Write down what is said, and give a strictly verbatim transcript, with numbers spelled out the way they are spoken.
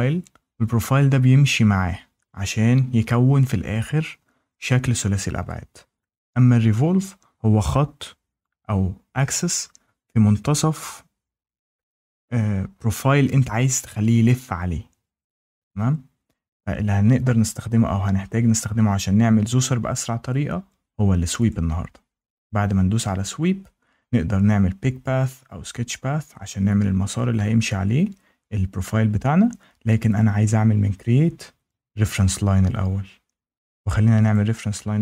والبروفايل ده بيمشي معاه عشان يكون في الآخر شكل ثلاثي الأبعاد. أما الريفولف هو خط أو أكسس في منتصف آه بروفايل أنت عايز تخليه يلف عليه. تمام؟ اللي هنقدر نستخدمه أو هنحتاج نستخدمه عشان نعمل زوسر بأسرع طريقة هو السويب النهاردة. بعد ما ندوس على سويب نقدر نعمل بيك باث أو سكتش باث عشان نعمل المسار اللي هيمشي عليه البروفايل بتاعنا، لكن أنا عايز أعمل من كرييت ريفرنس لاين الأول، وخلينا نعمل ريفرنس لاين